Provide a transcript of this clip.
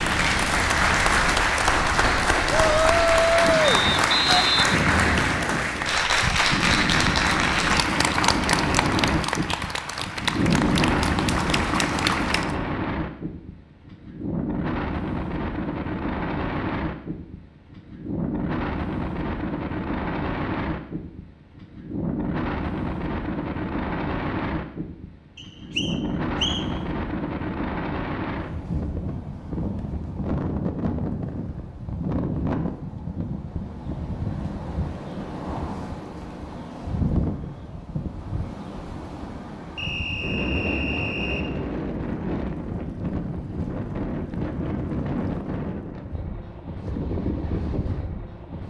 (no speech)